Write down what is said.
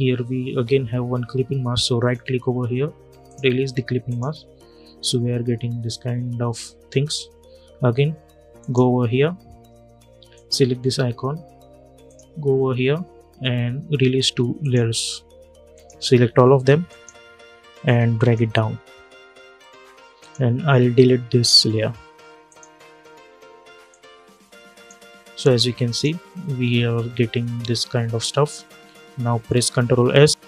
Here we again have one clipping mask, so right click over here, release the clipping mask. So we are getting this kind of things. Again go over here, select this icon, go over here and release 2 layers. Select all of them and drag it down, and I'll delete this layer. So as you can see, we are getting this kind of stuff. Now press Ctrl S